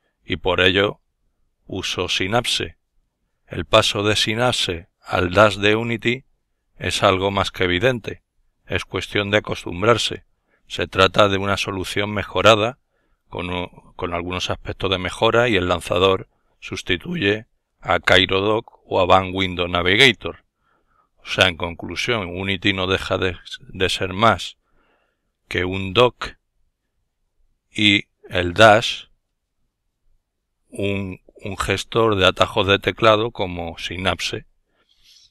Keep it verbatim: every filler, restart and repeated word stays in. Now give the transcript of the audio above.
y por ello uso Synapse. El paso de Synapse al Dash de Unity es algo más que evidente, es cuestión de acostumbrarse. Se trata de una solución mejorada con, con algunos aspectos de mejora y el lanzador sustituye a CairoDock o a Van Window Navigator. O sea, en conclusión, Unity no deja de, de ser más que un dock y el Dash un, un gestor de atajos de teclado como Synapse.